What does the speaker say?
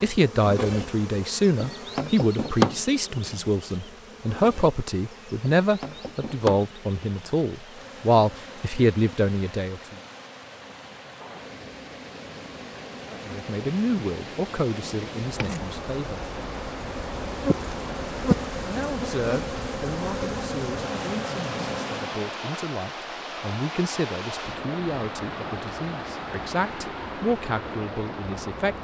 If he had died only 3 days sooner, he would have predeceased Mrs. Wilson, and her property would never have devolved on him at all, while if he had lived only a day or 2, he would have made a new will or codicil in his nephew's favour. I now observe the remarkable series of coincidences that are brought into light when we consider this peculiarity of the disease, more exact, more calculable in its effect